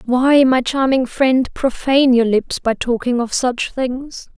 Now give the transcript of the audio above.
Why, my charming friend, profane your lips by talking of such things?